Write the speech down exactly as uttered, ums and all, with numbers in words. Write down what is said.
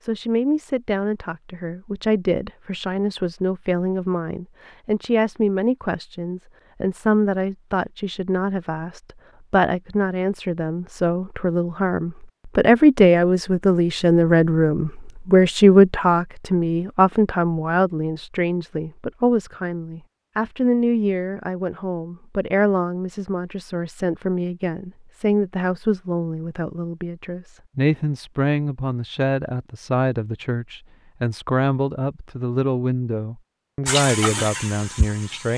So she made me sit down and talk to her, which I did, for shyness was no failing of mine, and she asked me many questions, and some that I thought she should not have asked, but I could not answer them, so 'twere little harm. But every day I was with Alicia in the Red Room, where she would talk to me, oftentimes wildly and strangely, but always kindly. After the new year I went home, but ere long Missus Montresor sent for me again, saying that the house was lonely without little Beatrice. Nathan sprang upon the shed at the side of the church, and scrambled up to the little window. Anxiety about the mountaineering strain